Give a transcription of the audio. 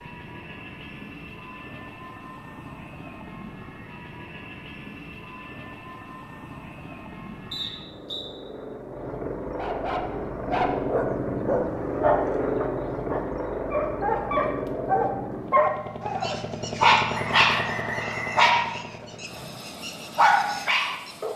(no speech)